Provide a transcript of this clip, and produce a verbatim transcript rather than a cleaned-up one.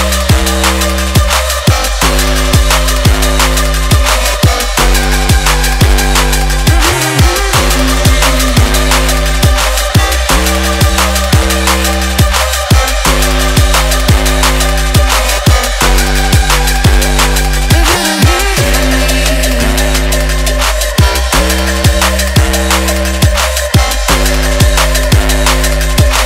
(no speech)